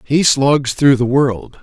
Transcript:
He slogs through the world.